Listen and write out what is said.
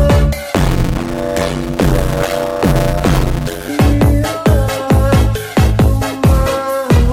(no speech)